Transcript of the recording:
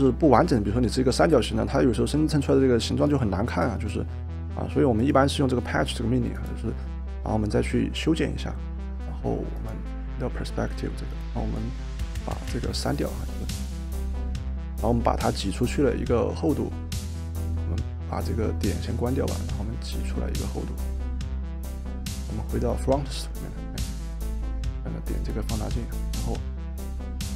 是不完整，比如说你是一个三角形的，它有时候生成出来的这个形状就很难看啊，就是所以我们一般是用这个 patch 这个命令啊，就是我们再去修剪一下，然后我们的 perspective 这个，然后我们把这个删掉啊，然后我们把它挤出去了一个厚度，我们把这个点先关掉吧，然后我们挤出来一个厚度，我们回到 front 里面，点这个放大镜，然后